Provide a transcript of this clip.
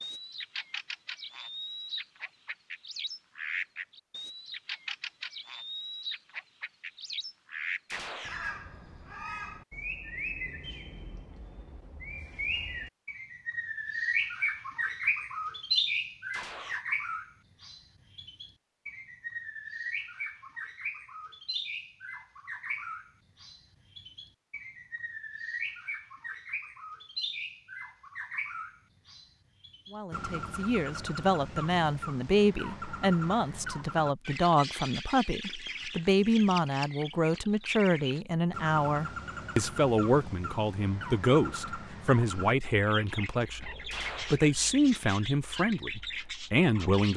While it takes years to develop the man from the baby, and months to develop the dog from the puppy, the baby monad will grow to maturity in an hour. His fellow workmen called him the Ghost, from his white hair and complexion, but they soon found him friendly and willing